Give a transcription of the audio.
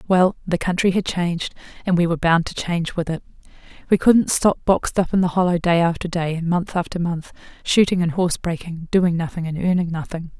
Well, the country had changed, and we were bound to change with it. We couldn't stop boxed up in the hollow day after day, month after month, shooting and horse breaking, doing nothing and earning nothing.